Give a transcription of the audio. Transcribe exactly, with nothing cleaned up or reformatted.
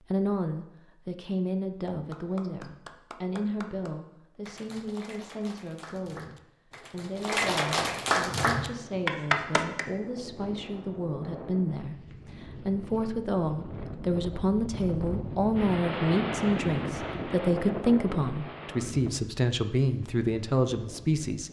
And anon there came in a dove at the window, and in her bill there seemed a little censer of gold, and there was such a savour as though all the spicery of the world had been there. And forthwithal there was upon the table all manner of meats and drinks that they could think upon. To receive substantial being through the intelligible species,